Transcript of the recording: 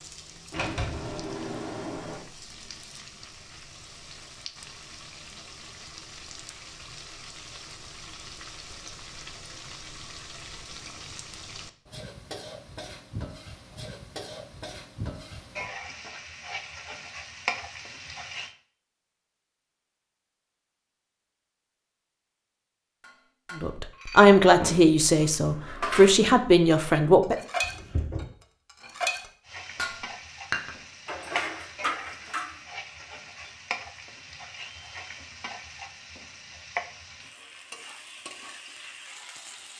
But I am glad to hear you say so, for if she had been your friend, what better?